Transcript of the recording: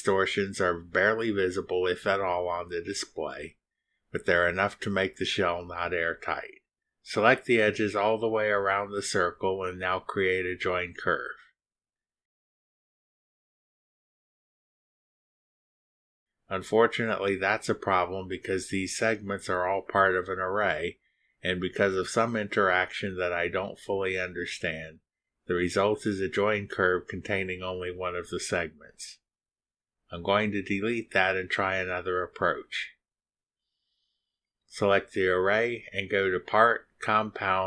distortions are barely visible, if at all, on the display, but they're enough to make the shell not airtight. Select the edges all the way around the circle and now create a join curve. Unfortunately, that's a problem because these segments are all part of an array, and because of some interaction that I don't fully understand, the result is a join curve containing only one of the segments. I'm going to delete that and try another approach. Select the array and go to Part, Compound,